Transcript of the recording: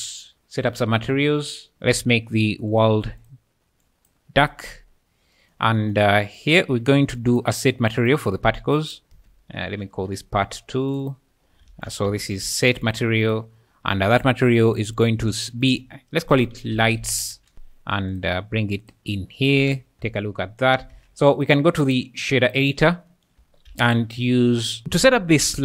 set up some materials. Let's make the world dark. And here we're going to do a set material for the particles. Let me call this part 2. So this is set material, and that material is going to be, let's call it lights, and bring it in here. Take a look at that. So we can go to the shader editor and use to set up this